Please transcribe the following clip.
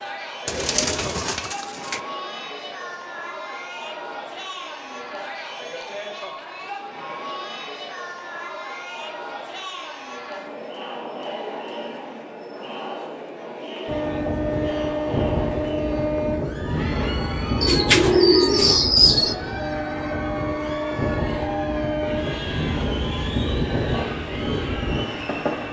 (no speech)